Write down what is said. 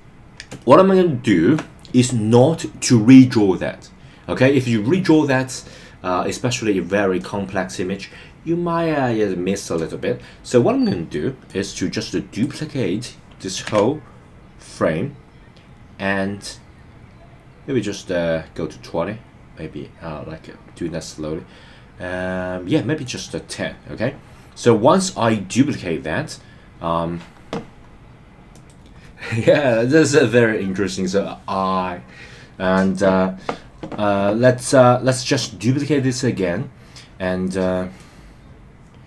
What I'm going to do is not to redraw that. Okay, if you redraw that, especially a very complex image, you might miss a little bit. So what I'm going to do is to just duplicate this whole frame, and maybe just go to 20, maybe like doing that slowly. Yeah, maybe just 10. Okay, so once I duplicate that, yeah, this is very interesting. So let's just duplicate this again, and